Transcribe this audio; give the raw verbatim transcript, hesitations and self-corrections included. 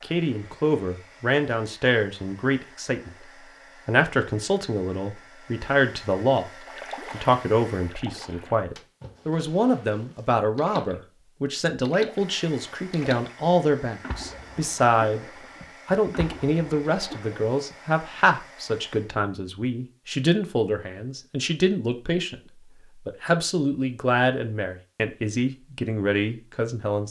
Katie and Clover ran downstairs in great excitement, and after consulting a little, retired to the loft to talk it over in peace and quiet. There was one of them about a robber, which sent delightful chills creeping down all their backs. Beside, I don't think any of the rest of the girls have half such good times as we. She didn't fold her hands, and she didn't look patient, but absolutely glad and merry. And Izzy getting ready Cousin Helen's